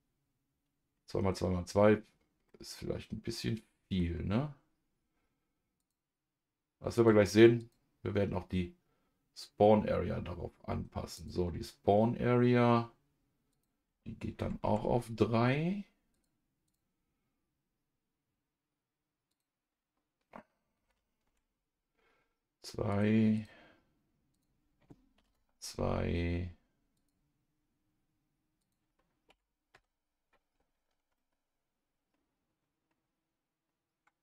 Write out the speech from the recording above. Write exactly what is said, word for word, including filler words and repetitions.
zwei mal zwei mal zwei ist vielleicht ein bisschen viel, ne? Das werden wir gleich sehen. Wir werden auch die Spawn Area darauf anpassen. So, die Spawn Area, die geht dann auch auf drei. zwei, zwei,